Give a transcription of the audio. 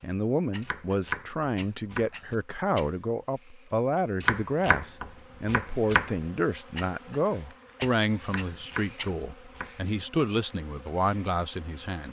and the woman was trying to get her cow to go up a ladder to the grass, and the poor thing durst not go. Rang from the street door, and he stood listening with the wine glass in his hand.